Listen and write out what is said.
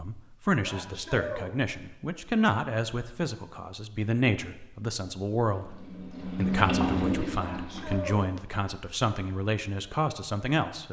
furnishes this third cognition, which cannot, as with physical causes, be the nature of the sensible world, in the concept of which we find conjoined the concept of something in relation as cause to something else,